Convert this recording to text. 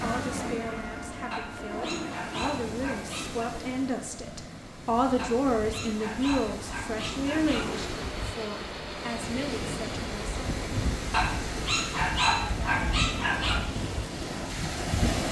All the spare lamps have been filled, all the rooms swept and dusted, all the drawers in the bureaus freshly arranged for as Millie said to herself.